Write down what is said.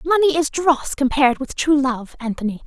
Money is dross compared with true love, Anthony.